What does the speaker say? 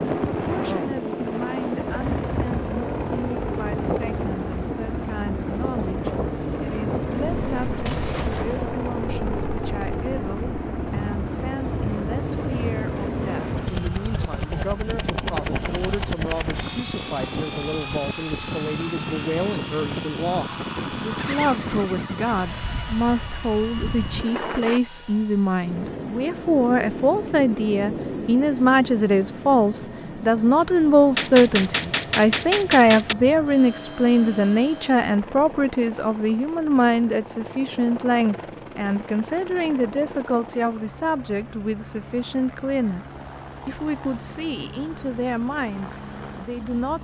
Motion as mind understands movements by second of that kind of knowledge. It is less subject to those emotions which are evil and stands in less fear of death. In the meantime, the governor of the province had ordered some robbers crucified near the little vault in which the lady was bewailing her recent loss. This love towards God must hold the chief place in the mind. Wherefore a false idea, inasmuch as it is false, does not involve certainty. I think I have therein explained the nature and properties of the human mind at sufficient length, and considering the difficulty of the subject with sufficient clearness. If we could see into their minds, they do not